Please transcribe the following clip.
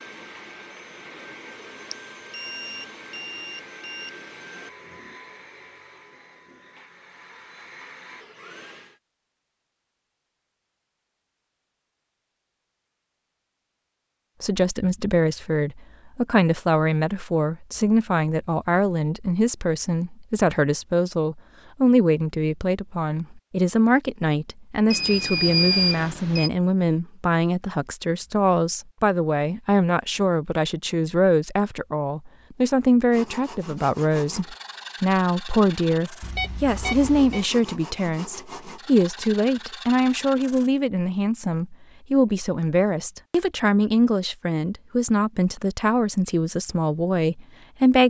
suggested Mr. Beresford, a kind of flowery metaphor, signifying that all Ireland, in his person, is at her disposal, only waiting to be played upon. It is a market night, and the streets will be a moving mass of men and women buying at the hucksters' stalls. By the way, I am not sure but I should choose Rose, after all. There's something very attractive about Rose. Now, poor dear. Yes, his name is sure to be Terence. He is too late, and I am sure he will leave it in the hansom. He will be so embarrassed. We have a charming English friend who has not been to the Tower since he was a small boy, and begs